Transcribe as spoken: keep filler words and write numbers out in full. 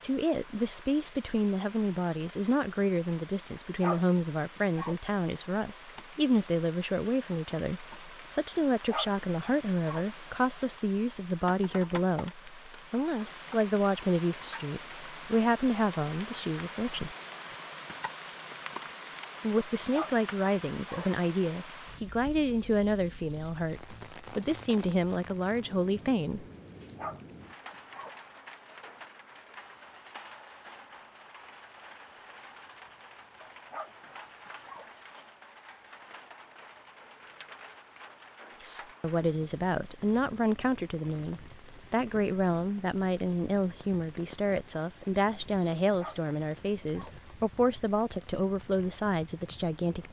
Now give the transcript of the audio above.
To it, the space between the heavenly bodies is not greater than the distance between the homes of our friends in town is for us, even if they live a short way from each other. Such an electric shock in the heart, however, costs us the use of the body here below, unless, like the watchman of East Street, we happen to have on the shoes of fortune. With the snake-like writhings of an idea, he glided into another female heart, but this seemed to him like a large holy fane. What it is about, and not run counter to the moon. That great realm that might in an ill humor bestir itself and dash down a hailstorm in our faces, or force the Baltic to overflow the sides of its gigantic